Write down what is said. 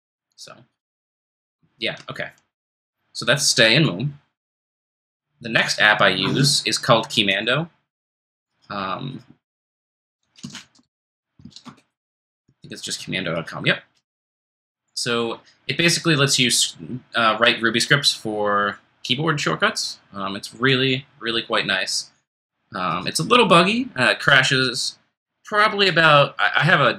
So, yeah, okay. So that's Stay and Moom. The next app I use is called Keymando. I think it's just keymando.com. Yep. So it basically lets you write Ruby scripts for keyboard shortcuts. It's really, really quite nice. It's a little buggy. It crashes probably about... I have a